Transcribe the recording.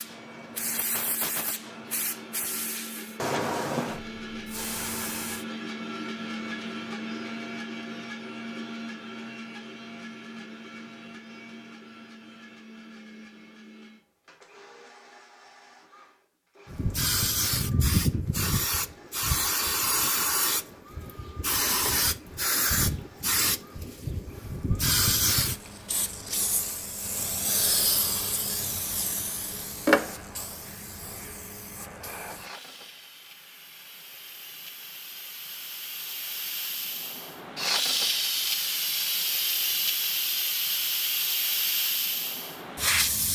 (no speech)